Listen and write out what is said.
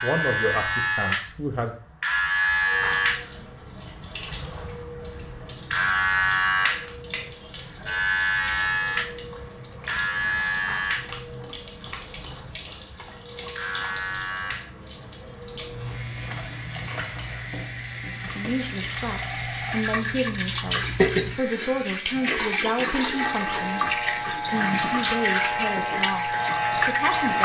one of your assistants who has usually stops and then healing himself. Her disorder turns to a galloping consumption, and in a few days carried her off. The